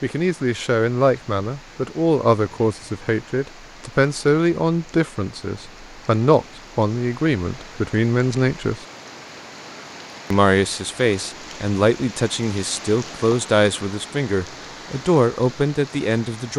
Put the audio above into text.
We can easily show in like manner that all other causes of hatred depend solely on differences, and not on the agreement between men's natures. Marius's face, and lightly touching his still closed eyes with his finger, a door opened at the end of the